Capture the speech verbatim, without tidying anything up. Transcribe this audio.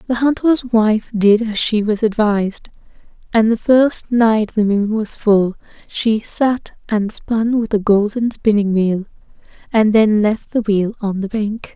The hunter's wife did as she was advised, and the first night the moon was full, she sat and spun with a golden spinning wheel, and then left the wheel on the bank.